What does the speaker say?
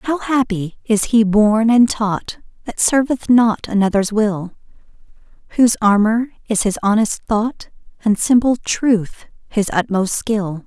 How happy is he born and taught that serveth not another's will, whose armour is his honest thought, and simple truth his utmost skill.